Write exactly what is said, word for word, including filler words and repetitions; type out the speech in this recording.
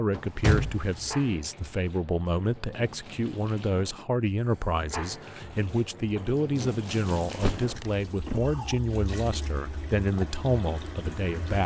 Rick appears to have seized the favorable moment to execute one of those hardy enterprises in which the abilities of a general are displayed with more genuine luster than in the tumult of a day of battle.